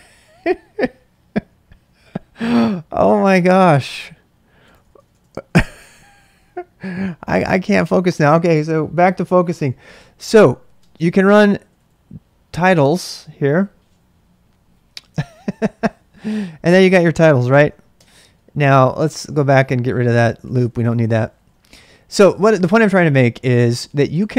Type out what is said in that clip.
Oh my gosh. I can't focus now. Okay, so back to focusing. So you can run titles here. And then you got your titles, right? Now let's go back and get rid of that loop. We don't need that. So what the point I'm trying to make is that you can